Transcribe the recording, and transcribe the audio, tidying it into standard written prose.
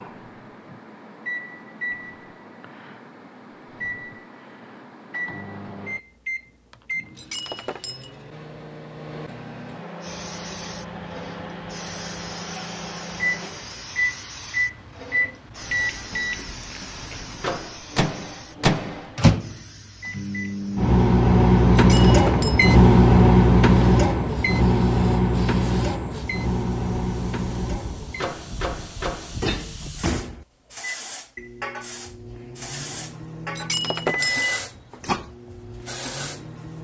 (no speech)